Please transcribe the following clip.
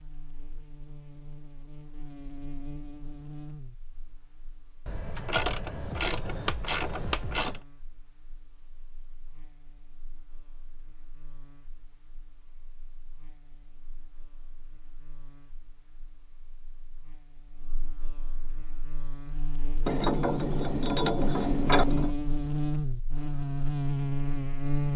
(no speech)